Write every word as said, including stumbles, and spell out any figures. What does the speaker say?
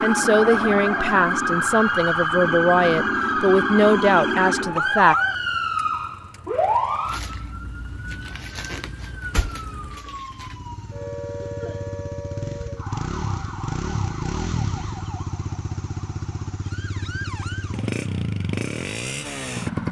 And so the hearing passed in something of a verbal riot, but with no doubt as to the fact.